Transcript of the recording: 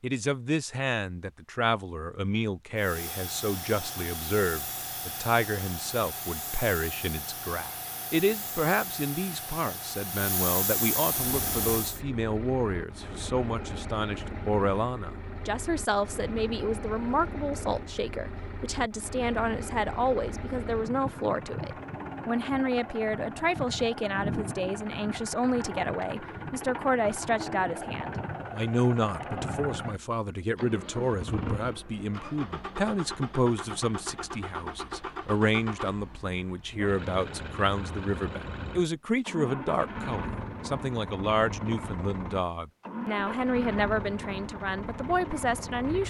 It is of this hand that the traveler Emile Carey has so justly observed, the tiger himself would perish in its grasp. It is perhaps in these parts, said Manuel, that we ought to look for those female warriors who so much astonished Orellana. Jess herself said maybe it was the remarkable salt shaker, which had to stand on its head always because there was no floor to it. When Henry appeared, a trifle shaken out of his daze and anxious only to get away, Mr. Cordyce stretched out his hand. I know not, but to force my father to get rid of Torres would perhaps be imprudent. The town is composed of some 60 houses, arranged on the plain which hereabouts crowns the riverbank. It was a creature of a dark color, something like a large Newfoundland dog. Now, Henry had never been trained to run, but the boy possessed an unusual